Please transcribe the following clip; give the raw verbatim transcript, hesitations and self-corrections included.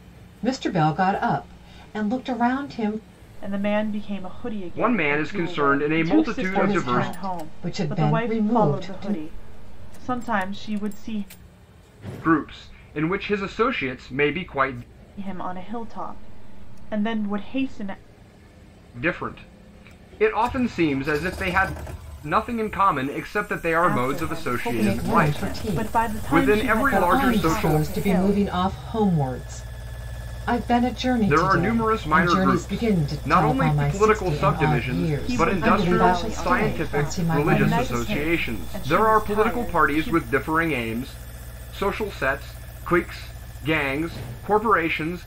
Mister Bell got up and looked around him, and the man became a hoodie again. One man is concerned in a multitude of diverse home, which had been removed. The hoodie. Sometimes she would see groups in which his associates may be quite him on a hilltop, and then would hasten different. It often seems as if they had nothing in common except that they are modes of associated life. But by the time within every larger social to be moving off homewards. I've been a journey There today, are numerous minor groups, not only political subdivisions, but industrial, scientific, religious associations. There are political parties with differing aims, social sets, cliques, gangs, corporations,